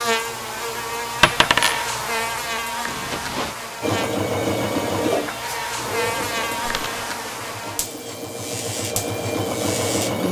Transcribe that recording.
(no speech)